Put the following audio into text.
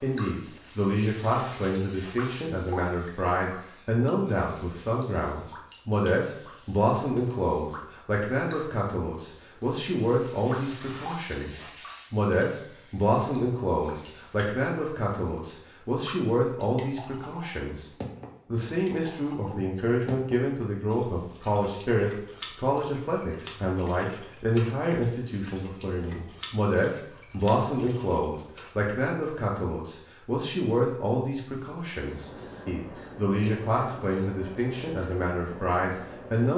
Indeed, the leisure class claims a distinction as a matter of pride, and no doubt with some grounds. Modeste blossomed and closed, like that of Catullus. Was she worth all these precautions? Modeste blossomed and closed, like that of Catullus. Was she worth all these precautions? The same is true of the encouragement given to the growth of college spirit, college athletics, and the like, in the higher institutions of learning. Modeste blossomed and closed, like that of Catullus. Was she worth all these precautions? The leisure class claims a distinction as a matter of pride, and no